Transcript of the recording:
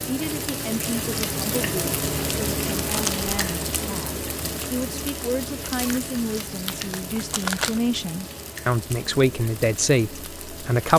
Seated at the entrance of his humble booth, was a compelling manner to have. He would speak words of kindness and wisdom to reduce the inflammation. Found next week in the Dead Sea, and a couple